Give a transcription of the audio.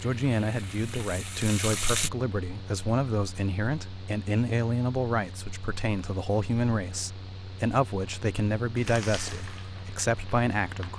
Georgiana had viewed the right to enjoy perfect liberty as one of those inherent and inalienable rights which pertain to the whole human race, and of which they can never be divested, except by an act of